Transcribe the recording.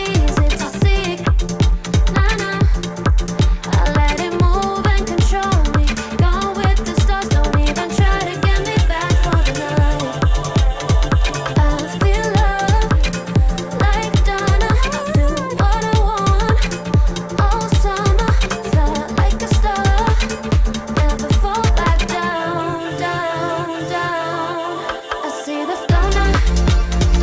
(no speech)